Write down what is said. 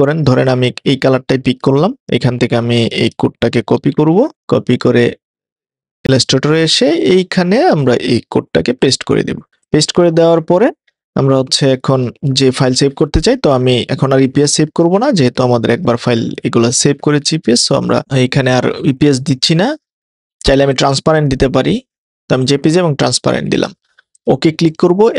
করেন। ধরেন আমি এই কালারটাই পিক করলাম, এখান থেকে আমি এই কোডটাকে কপি করব, কপি করে ইলাস্ট্রেটরে এসে এইখানে আমরা এই কোডটাকে পেস্ট করে দেব। পেস্ট করে দেওয়ার পরে আমরা হচ্ছে এখন যে ফাইল সেভ করতে চাই, তো আমি এখন আর ইপিএস সেভ করব না, যেহেতু আমাদের একবার ফাইল এগুলো সেভ করেছি ইপিএস, সো আমরা এখানে আর ইপিএস দিচ্ছি না। চাইলে আমি ট্রান্সপারেন্ট দিতে পারি, তো আমি জেপিজি এবং ট্রান্সপারেন্ট দিলাম। ওকে ক্লিক করব।